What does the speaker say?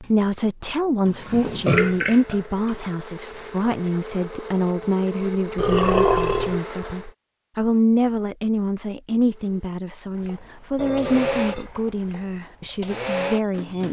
Now to tell one's fortune in the empty bathhouse is frightening, said an old maid who lived with Mirlicoff during supper. I will never let anyone say anything bad of Sónya, for there is nothing but good in her. She looked very handsome.